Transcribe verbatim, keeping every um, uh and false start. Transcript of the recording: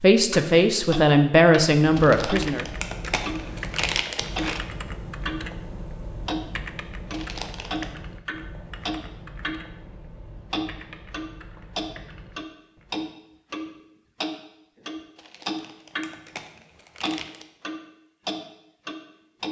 face to face with an embarrassing number of prisoners.